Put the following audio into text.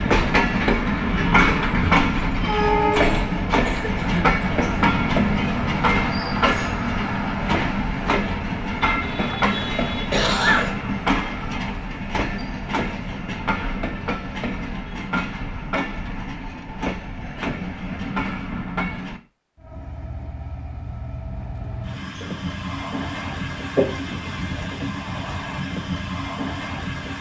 (no speech)